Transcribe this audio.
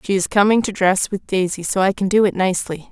She is coming to dress with Daisy, so I can do it nicely.